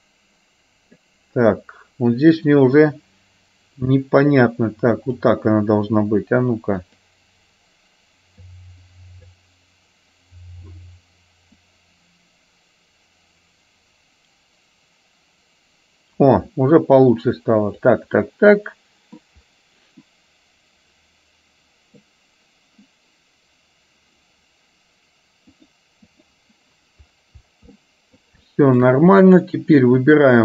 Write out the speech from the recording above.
Так, вот здесь мне уже непонятно. Так, вот так она должна быть. А ну-ка. О, уже получше стало. Так. Все нормально. Теперь выбираем